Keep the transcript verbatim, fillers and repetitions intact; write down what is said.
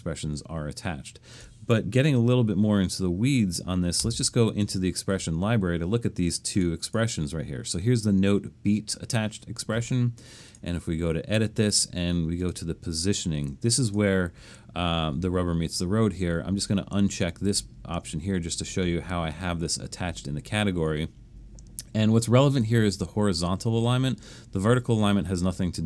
expressions are attached. But getting a little bit more into the weeds on this, let's just go into the expression library to look at these two expressions right here. So here's the note beat attached expression. And if we go to edit this and we go to the positioning, this is where um, the rubber meets the road here. I'm just going to uncheck this option here just to show you how I have this attached in the category. And what's relevant here is the horizontal alignment. The vertical alignment has nothing to